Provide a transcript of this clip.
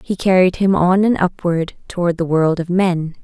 He carried him on and upward toward the world of men.